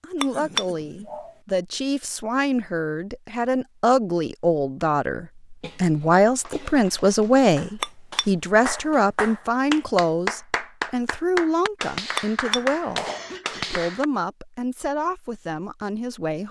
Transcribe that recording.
Unluckily, the chief swineherd had an ugly old daughter, and whilst the prince was away, he dressed her up in fine clothes and threw Lanka into the well, pulled them up, and set off with them on his way